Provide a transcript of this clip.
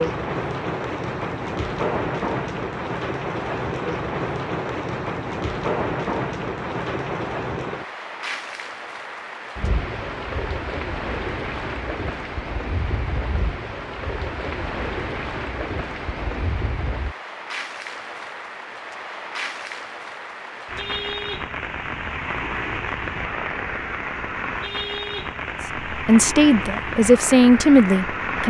And stayed there, as if saying timidly,